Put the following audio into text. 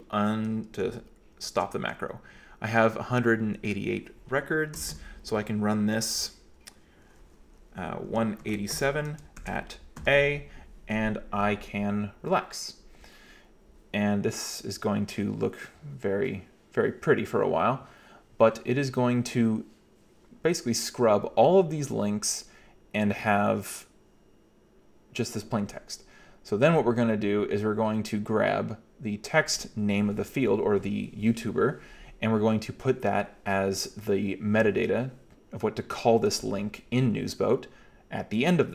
to stop the macro. I have 188 records, so I can run this 187 at A, and I can relax. And this is going to look very, very pretty for a while, but it is going to basically scrub all of these links and have just this plain text. So then what we're going to do is we're going to grab the text name of the field, or the YouTuber, and we're going to put that as the metadata of what to call this link in Newsboat at the end of